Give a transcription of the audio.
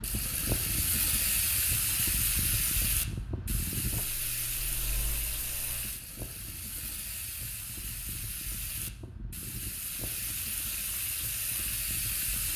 (no speech)